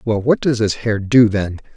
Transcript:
Well, what does this hair do then?